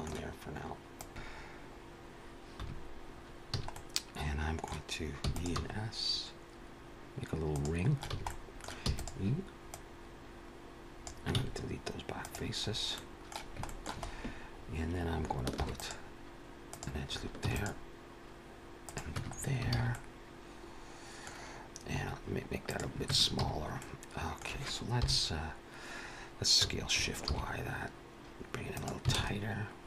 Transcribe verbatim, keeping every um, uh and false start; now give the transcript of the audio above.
on there for now. And I'm going to E and S, make a little ring, E, and delete those back faces. And then I'm going to put an edge loop there, and there, and I'll make that a bit smaller. Okay, so let's uh, let's scale shift Y that, bring it a little tighter.